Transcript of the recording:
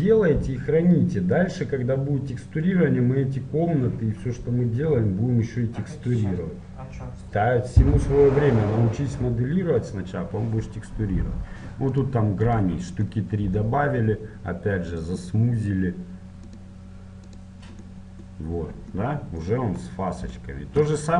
делайте и храните. Дальше, когда будет текстурирование, мы эти комнаты и все, что мы делаем, будем еще и текстурировать. Да, всему свое время. Научись моделировать сначала, потом будешь текстурировать. Вот тут там грани штуки 3 добавили, опять же засмузили. Вот, да, уже он с фасочками. То же самое.